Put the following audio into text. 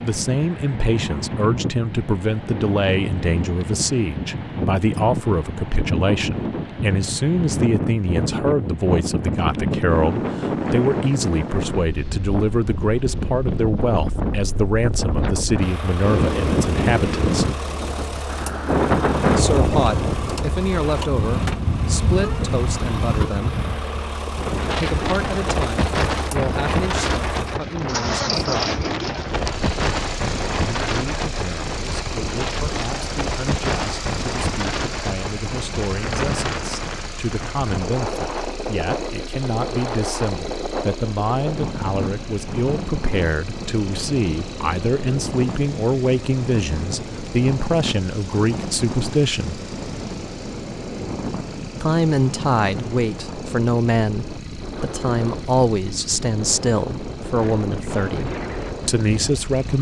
The same impatience urged him to prevent the delay and danger of a siege by the offer of a capitulation, and as soon as the Athenians heard the voice of the Gothic herald, they were easily persuaded to deliver the greatest part of their wealth as the ransom of the city of Minerva and its inhabitants. Serve hot. If any are left over, split, toast, and butter them. Take a part at a time, roll half an inch thick, and cut in rings and fry. It would perhaps be unjust to dispute the claim of the historian's essence to the common benefit, yet it cannot be dissembled that the mind of Alaric was ill prepared to receive, either in sleeping or waking visions, the impression of Greek superstition. Time and tide wait for no man, but time always stands still for a woman of 30. Synesius recommends